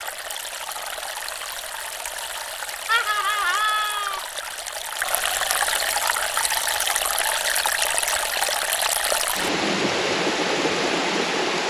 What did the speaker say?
(no speech)